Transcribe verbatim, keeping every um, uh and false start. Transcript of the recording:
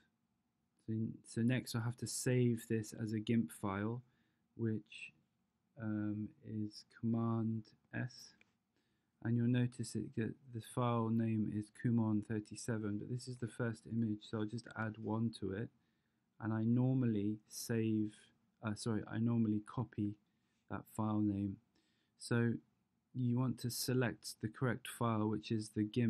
So, so next I'll have to save this as a GIMP file, which um, is Command S. And you'll notice it get, the file name is Kumon thirty-seven, but this is the first image, so I'll just add one to it. And I normally save, uh, sorry, I normally copy that file name. So you want to select the correct file, which is the GIMP